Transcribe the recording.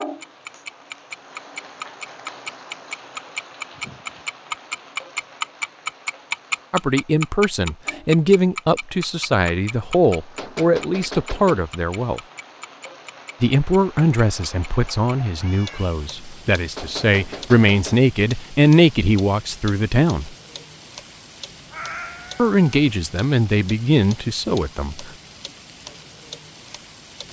property in person and giving up to society the whole, or at least a part of their wealth. The emperor undresses and puts on his new clothes. That is to say, remains naked, and naked he walks through the town. The emperor engages them, and they begin to sew with them.